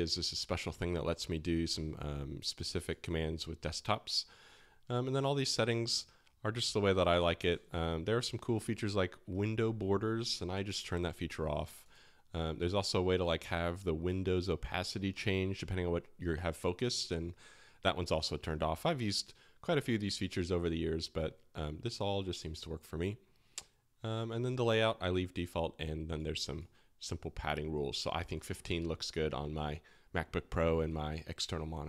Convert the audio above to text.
is this a special thing that lets me do some specific commands with desktops. And then all these settings are just the way that I like it. There are some cool features like window borders, and I just turn that feature off. There's also a way to like have the window's opacity change depending on what you have focused, and that one's also turned off. I've used quite a few of these features over the years, but this all just seems to work for me. And then the layout, I leave default, and then there's some simple padding rules. So I think 15 looks good on my MacBook Pro and my external monitor.